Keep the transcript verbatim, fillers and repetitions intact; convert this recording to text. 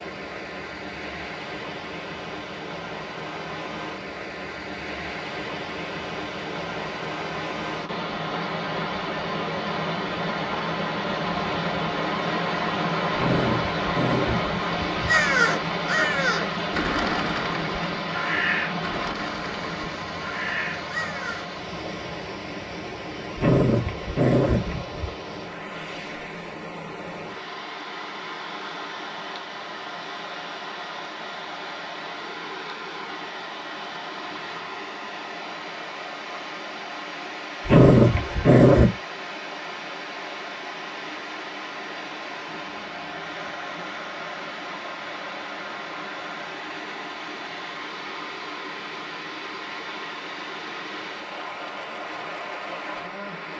(no speech)